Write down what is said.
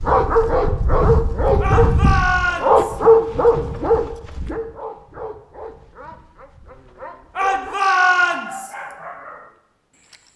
(no speech)